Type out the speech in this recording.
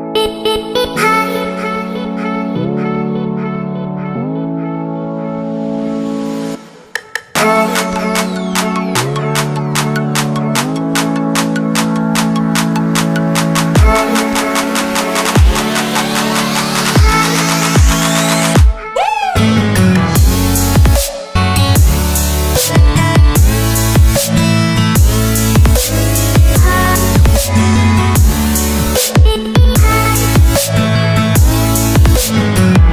(no speech)